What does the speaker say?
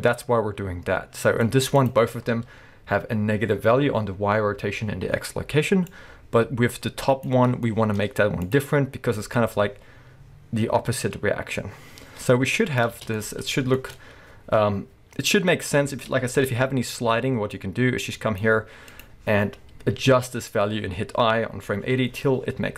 That's why we're doing that. So in this one, both of them have a negative value on the Y rotation and the X location. But with the top one, we want to make that one different because it's kind of like the opposite reaction. So we should have this, it should look, it should make sense. If, like I said, if you have any sliding, what you can do is just come here and adjust this value and hit I on frame 80 till it makes